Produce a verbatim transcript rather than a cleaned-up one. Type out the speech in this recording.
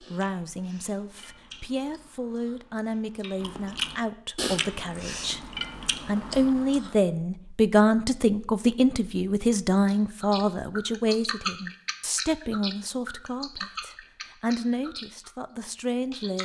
Rousing himself, Pierre followed Anna Mikhaïlovna out of the carriage, and only then began to think of the interview with his dying father which awaited him. Stepping on the soft carpet, and noticed that the strange lady